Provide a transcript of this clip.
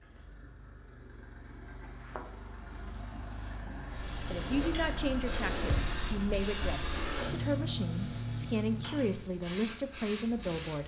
But if you do not change your tactics, you may regret it, said her machine, scanning curiously the list of plays on the billboard.